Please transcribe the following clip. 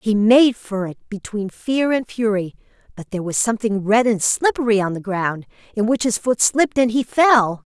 He made for it between fear and fury, but there was something red and slippery on the ground, in which his foot slipped and he fell.